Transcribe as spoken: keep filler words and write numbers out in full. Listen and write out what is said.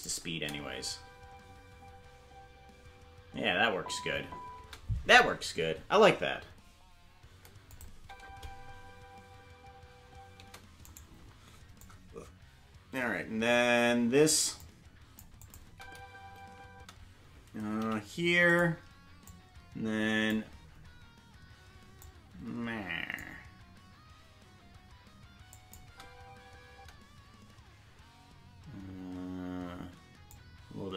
to speed anyways. Yeah, that works good. That works good. I like that. Alright, and then this uh, here, and then meh. Uh, we'll